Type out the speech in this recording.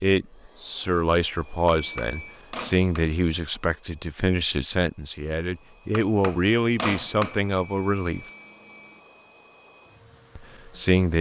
Sir Leicester paused then. Seeing that he was expected to finish his sentence, he added, "It will really be something of a relief." Seeing that